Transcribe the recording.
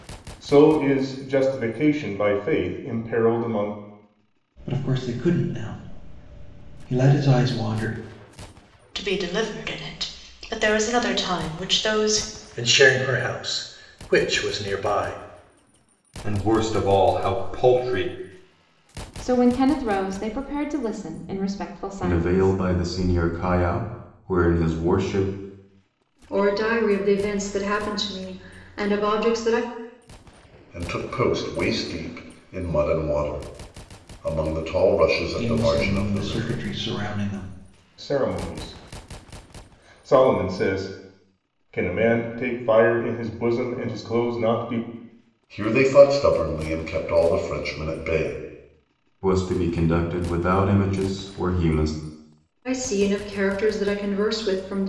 So is justification by faith imperiled among... But of course they couldn't now. He let his eyes wander. To be delivered in it. But there was another time which those... And sharing her house, which was nearby. And worst of all, how paltry. So when Kenneth rose, they prepared to listen in respectful silence. And a veil by the senior Kaya, wherein his worship... Or a diary of the events that happened to me, and of objects that I... And took post waist deep in mud and water, among the tall rushes at the margin of the circuitry surrounding them. Ceremonies. Solomon says, can a man take fire in his bosom and his clothes not be... Here they fought stubbornly and kept all the Frenchmen at bay. Was to be conducted without images or humans. I see and of characters that I converse with from